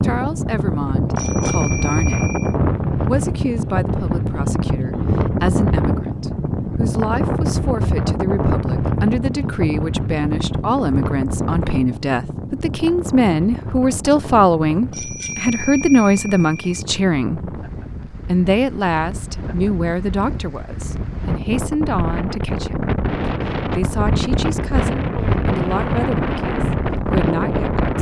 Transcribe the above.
Charles Evrémonde, called Darnay, was accused by the public prosecutor as an emigrant, whose life was forfeit to the Republic under the decree which banished all emigrants on pain of death. But the king's men, who were still following, had heard the noise of the monkeys cheering, and they at last knew where the doctor was, and hastened on to catch him. They saw Chi-Chi's cousin and a lot of other monkeys who had not yet got